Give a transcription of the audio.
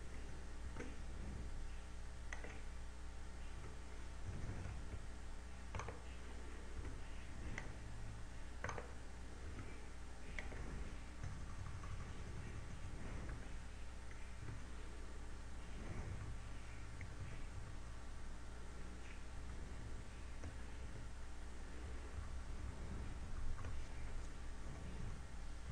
(no speech)